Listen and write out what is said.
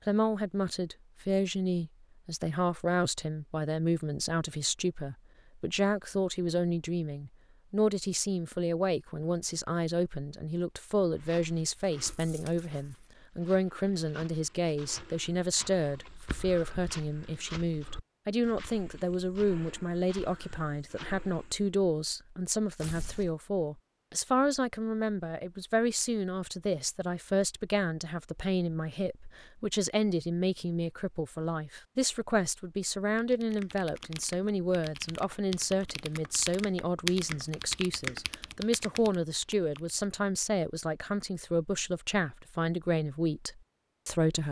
Clement had muttered "Virginie" as they half roused him by their movements out of his stupor, but Jacques thought he was only dreaming, nor did he seem fully awake when once his eyes opened and he looked full at Virginie's face bending over him, and growing crimson under his gaze, though she never stirred, for fear of hurting him if she moved. I do not think that there was a room which my lady occupied that had not 2 doors, and some of them had 3 or 4. As far as I can remember, it was very soon after this that I first began to have the pain in my hip, which has ended in making me a cripple for life. This request would be surrounded and enveloped in so many words, and often inserted amid so many odd reasons and excuses, that Mr. Horner, the steward, would sometimes say it was like hunting through a bushel of chaff to find a grain of wheat. Throw to her.